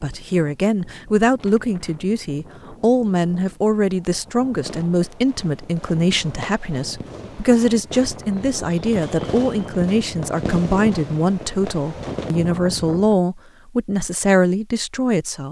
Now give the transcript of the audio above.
But here again, without looking to duty, all men have already the strongest and most intimate inclination to happiness, because it is just in this idea that all inclinations are combined in one total. The universal law would necessarily destroy itself.